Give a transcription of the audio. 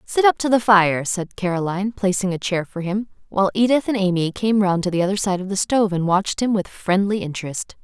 "Sit up to the fire," said Caroline, placing a chair for him, while Edith and Amy came round to the other side of the stove and watched him with friendly interest.